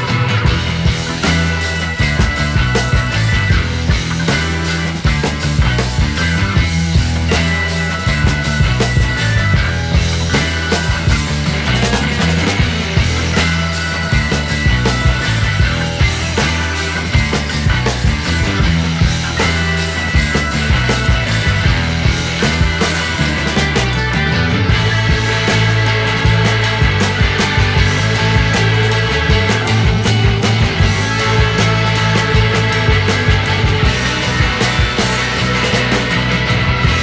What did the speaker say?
(no speech)